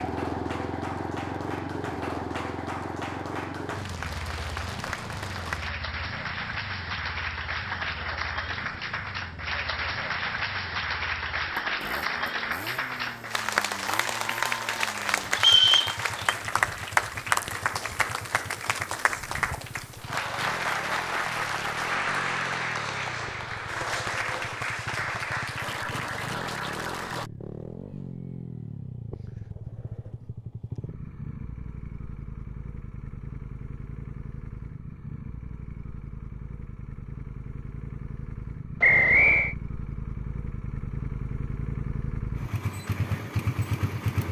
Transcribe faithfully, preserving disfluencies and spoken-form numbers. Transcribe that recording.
(no speech)